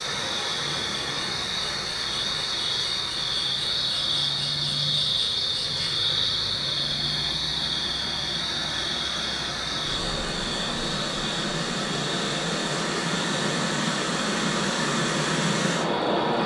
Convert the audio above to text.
(no speech)